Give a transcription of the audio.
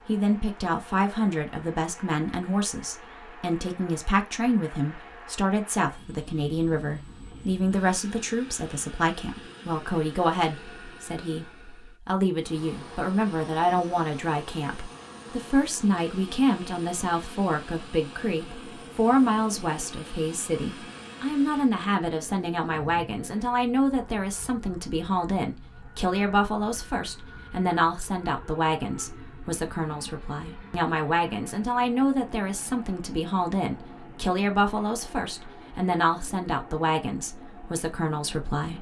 He then picked out 500 of the best men and horses, and taking his pack train with him, started south of the Canadian River, leaving the rest of the troops at the supply camp. "Well, Cody, go ahead," said he. "I'll leave it to you, but remember that I don't want a dry camp." The first night we camped on the South Fork of Big Creek, 4 miles west of Hays City. I am not in the habit of sending out my wagons until I know that there is something to be hauled in. "Kill your buffaloes first, and then I'll send out the wagons," was the colonel's reply. "Out my wagons until I know that there is something to be hauled in. Kill your buffaloes first, and then I'll send out the wagons," was the colonel's reply.